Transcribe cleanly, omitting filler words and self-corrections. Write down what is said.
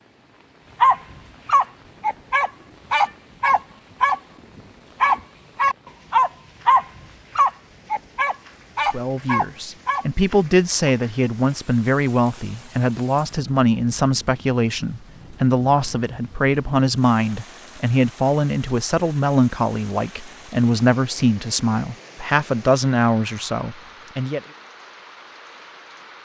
years, and people did say that he had once been very wealthy and had lost his money in some speculation, and the loss of it had preyed upon his mind, and he had fallen into a settled melancholy and was never seen to smile. 6 hours or so, and yet